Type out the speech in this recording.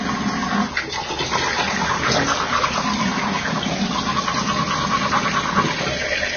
(no speech)